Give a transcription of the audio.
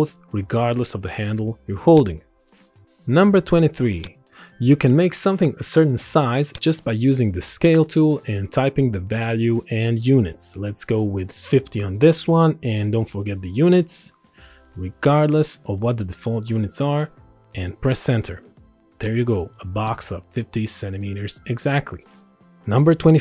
regardless of the handle you're holding. Number 23. You can make something a certain size just by using the scale tool and typing the value and units. Let's go with 50 on this one, and don't forget the units, regardless of what the default units are, and press enter. There you go, a box of 50 centimeters exactly. Number 24.